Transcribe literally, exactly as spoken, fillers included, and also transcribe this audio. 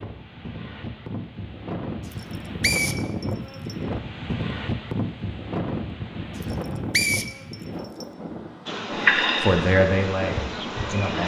For there they lay, looking up at